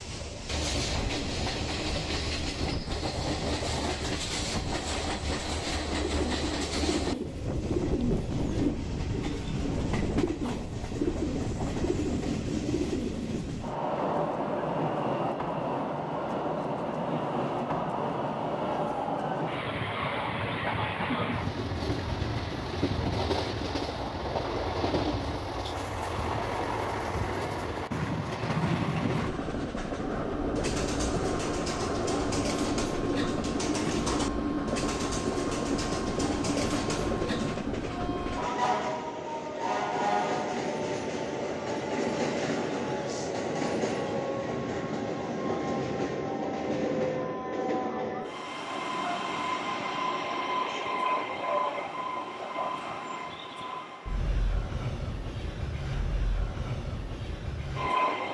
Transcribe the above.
(no speech)